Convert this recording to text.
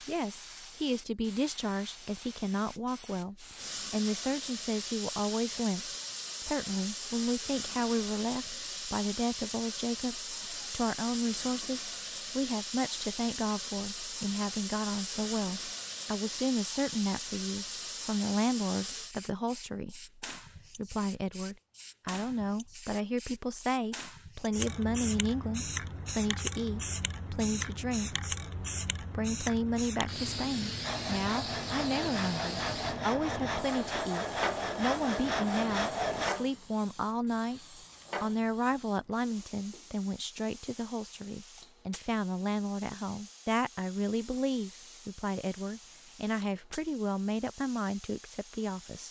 Yes, he is to be discharged as he cannot walk well, and the surgeon says he will always limp. Certainly, when we think how we were left, by the death of old Jacob, to our own resources, we have much to thank God for in having got on so well. I will send a certain nap for you from the landlord of the hostelry," replied Edward. "I don't know, but I hear people say, plenty of money in England, plenty to eat, plenty to drink, bring plenty money back to Spain. Now, I'm never hungry, always have plenty to eat. No one beat me now, sleep warm all night." On their arrival at Lymington, they went straight to the hostelry, and found the landlord at home. "That I really believe," replied Edward, "and I have pretty well made up my mind to accept the office.